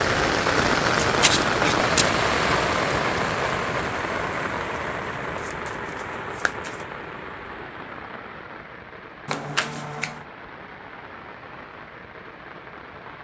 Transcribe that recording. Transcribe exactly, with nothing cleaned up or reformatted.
(no speech)